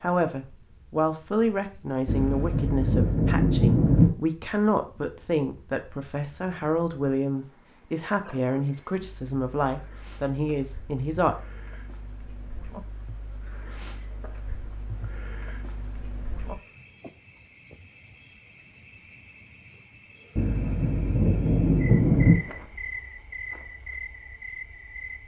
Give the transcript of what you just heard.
However, while fully recognising the wickedness of patching, we cannot but think that Professor Harold Williams is happier in his criticism of life than he is in his art.